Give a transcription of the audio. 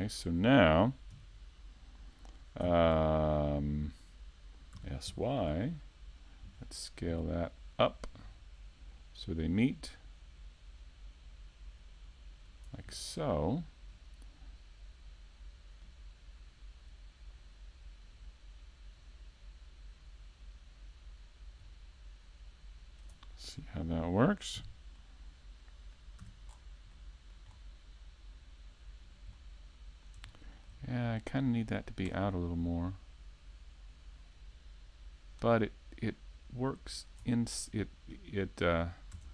Okay, so now SY, let's scale that up so they meet like so. See how that works. Yeah, I kind of need that to be out a little more, but it works in it